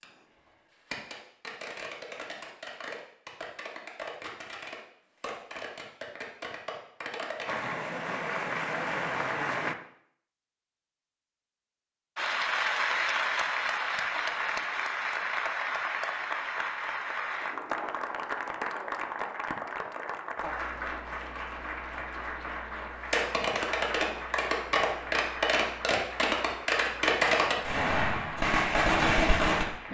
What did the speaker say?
(no speech)